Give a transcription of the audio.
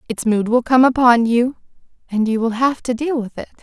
Its mood will come upon you, and you will have to deal with it.